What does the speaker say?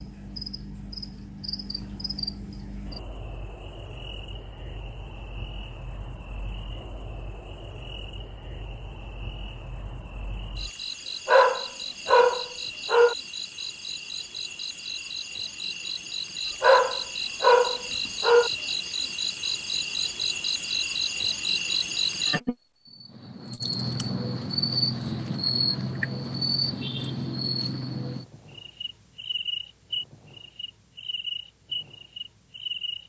(no speech)